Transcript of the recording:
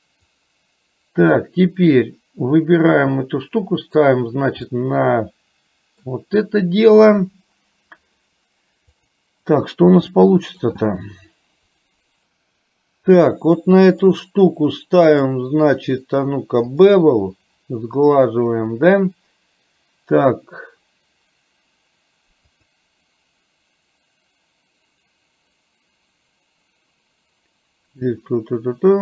Так, теперь выбираем эту штуку, ставим, значит, на вот это дело. Так, что у нас получится-то? Так, вот на эту штуку ставим, значит, а ну-ка, bevel, сглаживаем, да? Так. Здесь